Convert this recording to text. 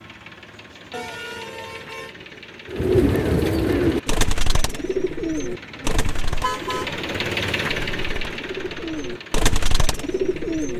(no speech)